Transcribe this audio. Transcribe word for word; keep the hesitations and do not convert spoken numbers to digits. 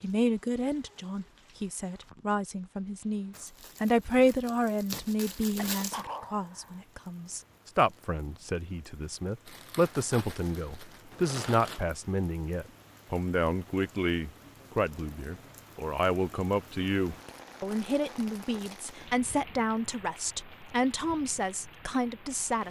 "You made a good end, John," he said, rising from his knees, "and I pray that our end may be as it was when it comes." "Stop, friend," said he to the smith. "Let the simpleton go. This is not past mending yet." "Come down quickly," cried Bluebeard, "or I will come up to you." And hid it in the weeds and sat down to rest. And Tom says, kind of to satisfy